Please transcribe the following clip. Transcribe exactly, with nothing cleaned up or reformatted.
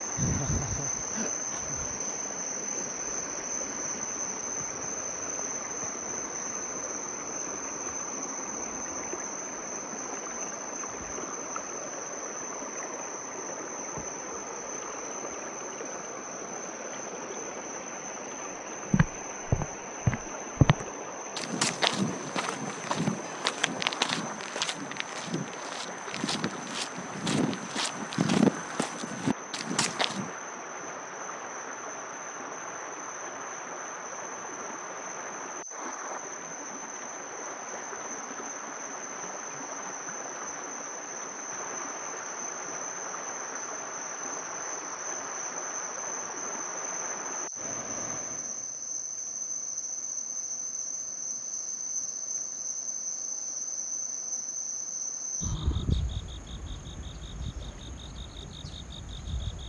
(no speech)